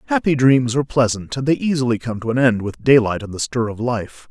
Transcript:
Happy dreams are pleasant, and they easily come to an end with daylight and the stir of life.